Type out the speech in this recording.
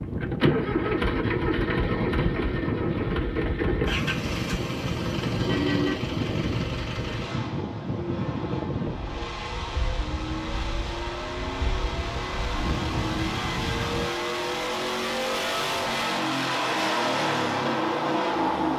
(no speech)